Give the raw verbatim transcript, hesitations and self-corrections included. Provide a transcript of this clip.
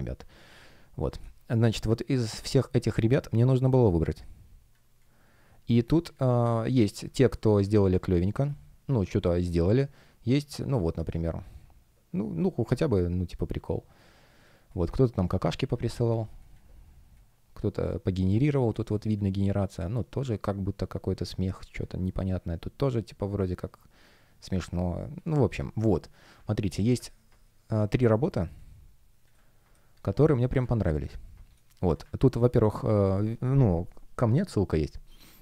ребят. Вот. Значит, вот из всех этих ребят мне нужно было выбрать. И тут э, есть те, кто сделали клевенько, ну, что-то сделали. Есть, ну, вот, например, ну, ну, хотя бы, ну, типа прикол. Вот, кто-то там какашки поприсылал, кто-то погенерировал, тут вот видно генерация, ну, тоже как будто какой-то смех, что-то непонятное. Тут тоже, типа, вроде как смешно. Ну, в общем, вот, смотрите, есть э, три работы, которые мне прям понравились. Вот, тут, во-первых, э, ну, ко мне ссылка есть.